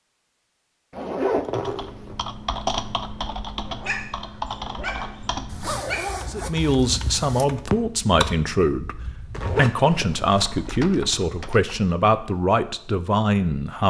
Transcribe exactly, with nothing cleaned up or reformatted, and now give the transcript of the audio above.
At meals some odd thoughts might intrude, and conscience ask a curious sort of question about the right divine